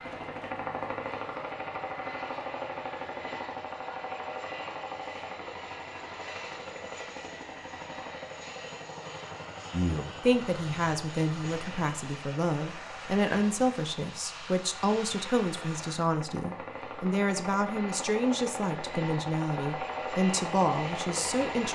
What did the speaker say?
Think that he has within him a capacity for love, and an unselfishness which almost atones for his dishonesty, and there is about him a strange dislike to conventionality and to law which is so